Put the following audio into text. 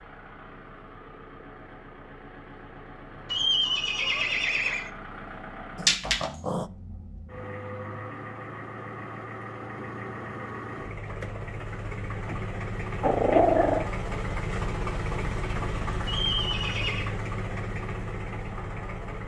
(no speech)